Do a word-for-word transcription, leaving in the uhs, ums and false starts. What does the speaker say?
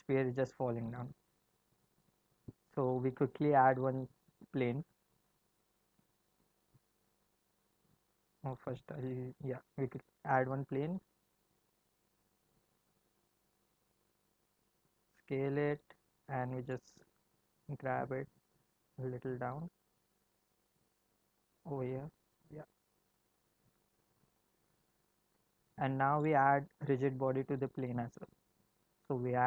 sphere is just falling down. So we quickly add one plane. Oh, first, uh, yeah, we could add one plane, scale it, and we just grab it a little down over here. Yeah. And now we add rigid body to the plane as well. So we add